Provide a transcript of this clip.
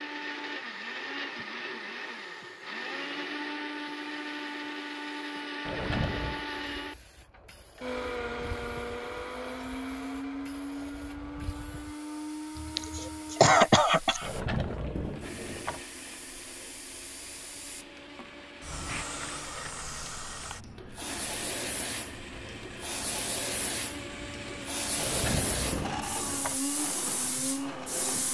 (no speech)